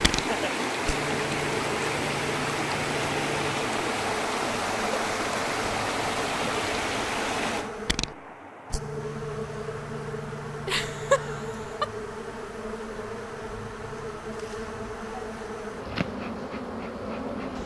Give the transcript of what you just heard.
(no speech)